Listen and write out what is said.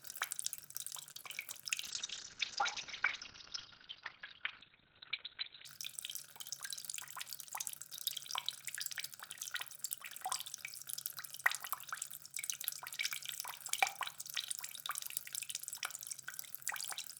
(no speech)